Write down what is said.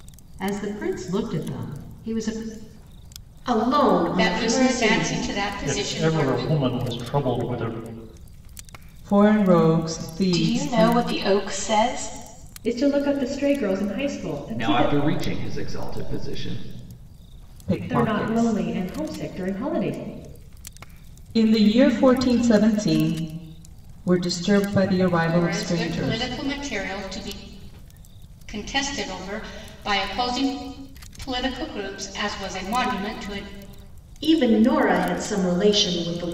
As the prince looked at them, he was alone. That was advancing to that position. If ever a woman was troubled with her foreign rogues, thieves. Do you know what the oak says? It's to look up the stray girls in high school. Now after reaching his exalted position, they're not lonely and homesick during holidays. In the year 1417, we're disturbed by the arrival of strangers. Political material to be contested over by opposing political groups, as was a monument to it. Even Nora had some relation with the